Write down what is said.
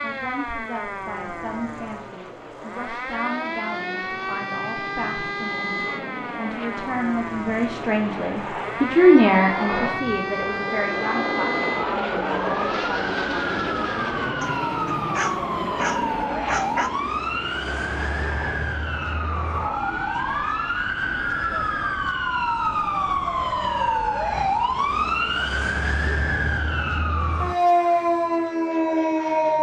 Against the by sudden stampede, he rushed down the gallery to find all fast and empty, and to return looking very strangely. He drew near and perceived that it was a very young puppy.